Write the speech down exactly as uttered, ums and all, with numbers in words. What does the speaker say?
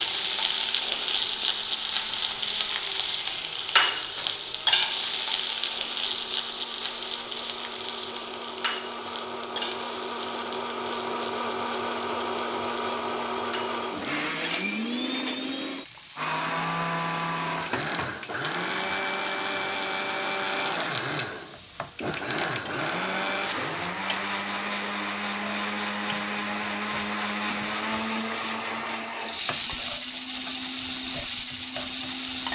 (no speech)